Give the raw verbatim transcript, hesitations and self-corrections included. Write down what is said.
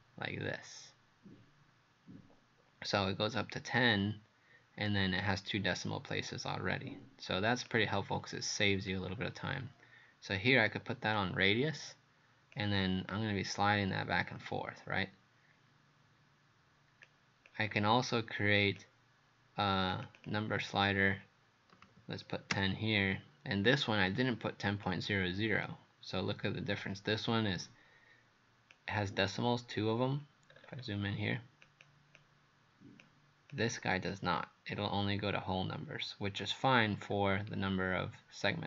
like this. So it goes up to ten, and then it has two decimal places already. So that's pretty helpful because it saves you a little bit of time. So here I could put that on radius, and then I'm going to be sliding that back and forth, right? I can also create a number slider. Let's put ten here, and this one I didn't put ten point zero zero. So look at the difference. This one is has decimals, two of them. If I zoom in here, this guy does not. It'll only go to whole numbers, which is fine for the number of segments.